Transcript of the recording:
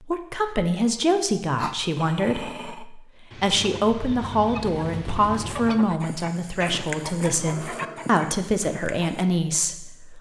What company has Josie got, she wondered, as she opened the hall door and paused for a moment on the threshold to listen, out to visit her Aunt Annice.